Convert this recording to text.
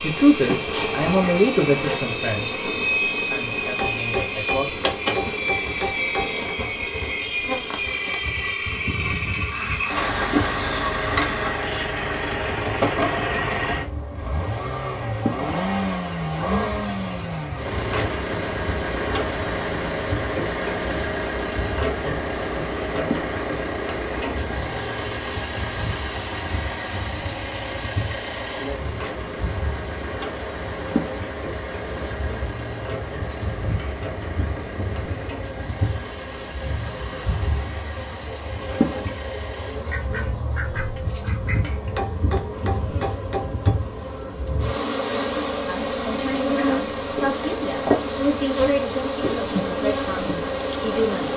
The truth is, I am on my way to visit some friends, and I was thinking, like, what? Looking for the Pacific looking breadcrumbs. You do mind.